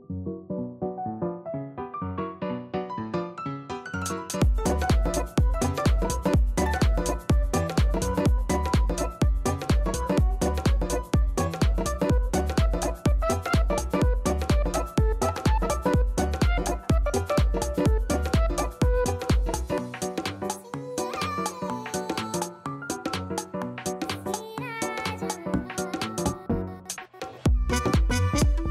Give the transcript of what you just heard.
(no speech)